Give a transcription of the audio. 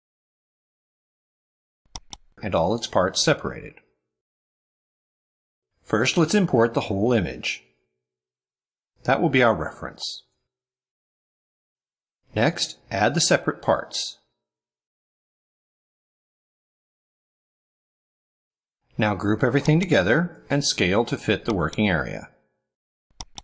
and all its parts separated. First, let's import the whole image. That will be our reference. Next, add the separate parts. Now group everything together and scale to fit the working area.